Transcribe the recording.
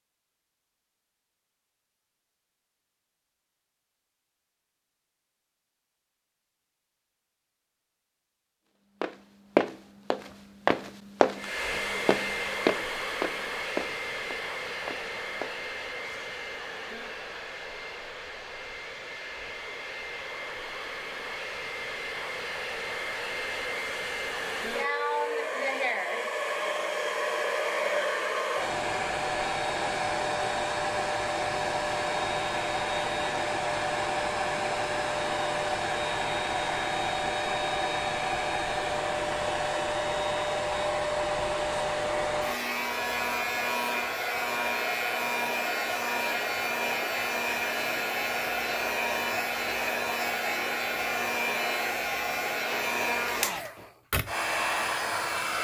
(no speech)